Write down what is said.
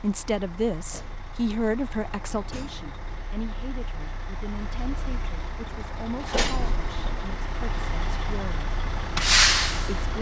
Instead of this, he heard of her exaltation, and he hated her with an intense hatred which was almost childish in its purposeless fury. Its